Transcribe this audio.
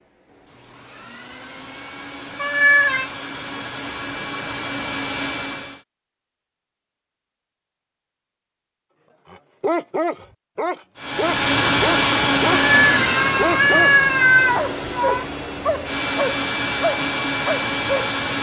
(no speech)